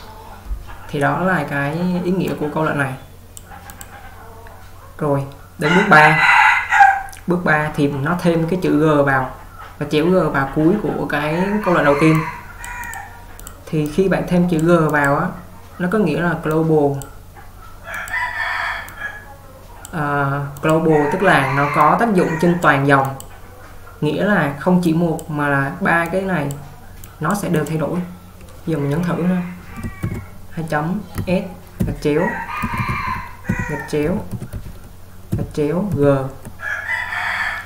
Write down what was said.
Thì đó là cái ý nghĩa của câu lệnh này. Rồi đến bước 3. Bước 3 thì nó thêm cái chữ G vào và chéo G vào cuối của cái câu lệnh đầu tiên. Thì khi bạn thêm chữ G vào á, nó có nghĩa là global. Global tức là nó có tác dụng trên toàn dòng, nghĩa là không chỉ một mà là 3 cái này nó sẽ đều thay đổi. Giờ mình nhấn thử ha. 2 chấm S gạch chéo G.